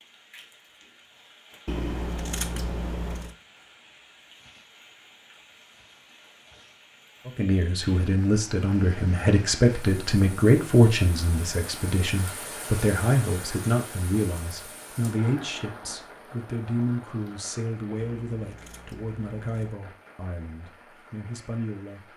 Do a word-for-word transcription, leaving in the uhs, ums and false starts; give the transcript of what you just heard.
Buccaneers who had enlisted under him had expected to make great fortunes in this expedition, but their high hopes had not been realized. Now the eight ships, with their demon crews, sailed away over the lake toward Maracaibo Island, near Hispaniola,